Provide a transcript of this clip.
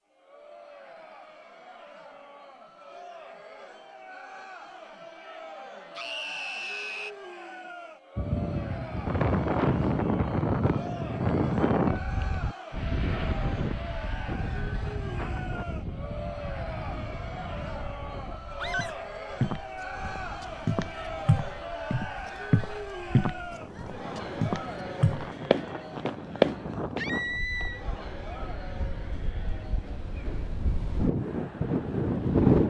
(no speech)